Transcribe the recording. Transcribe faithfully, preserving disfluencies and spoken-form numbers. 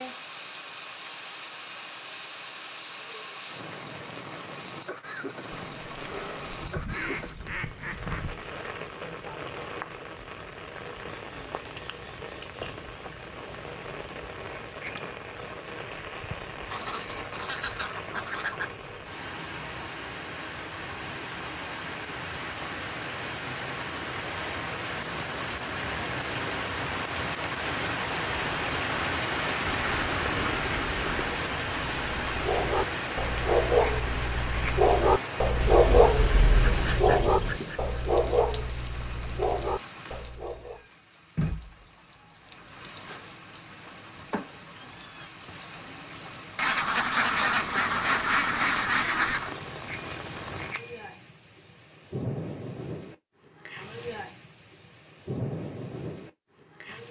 (no speech)